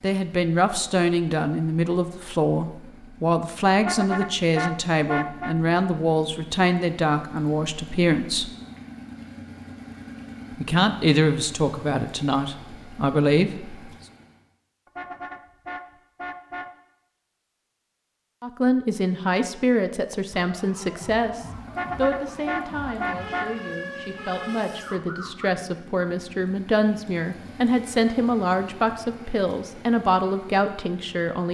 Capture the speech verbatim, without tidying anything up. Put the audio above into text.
There had been rough stoning done in the middle of the floor, while the flags under the chairs and table and round the walls retained their dark, unwashed appearance. We can't either of us talk about it tonight, I believe. Lachlan is in high spirits at Sir Sampson's success, though at the same time, I assure you, she felt much for the distress of poor Mister Dunsmuir, and had sent him a large box of pills and a bottle of gout tincture only